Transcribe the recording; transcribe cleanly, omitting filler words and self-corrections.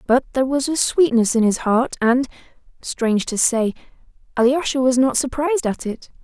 but there was a sweetness in his heart and, strange to say, Alyosha was not surprised at it.